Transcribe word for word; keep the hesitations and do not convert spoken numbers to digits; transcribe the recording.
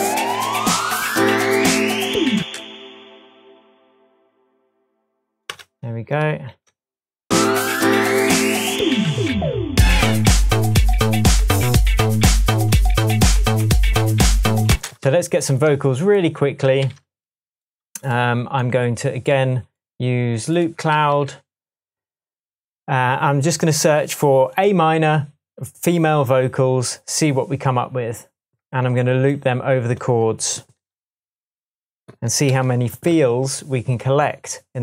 There we go. So let's get some vocals really quickly. Um, I'm going to again use Loop Cloud. Uh, I'm just going to search for A minor female vocals, see what we come up with, and I'm going to loop them over the chords and see how many feels we can collect in